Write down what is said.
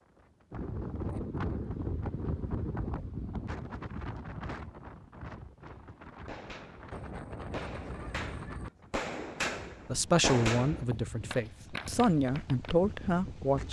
A special one of a different faith. Sonia and told her what